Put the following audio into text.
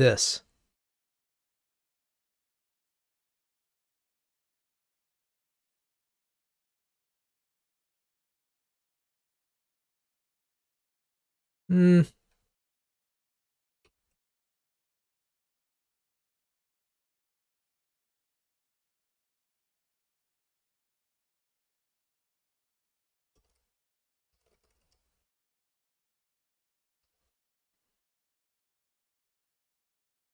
this.